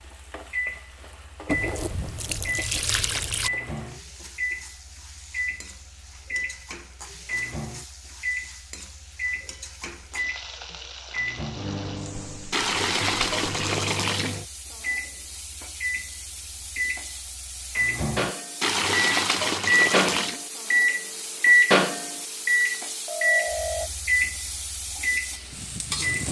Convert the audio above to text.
(no speech)